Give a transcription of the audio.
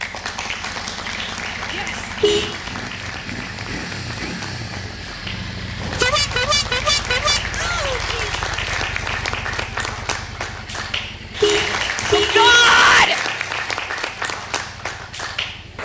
Yes. Oh, God!